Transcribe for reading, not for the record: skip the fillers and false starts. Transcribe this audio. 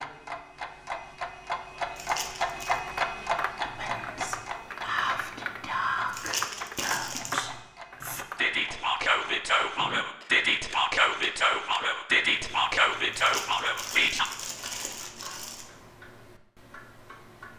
(no speech)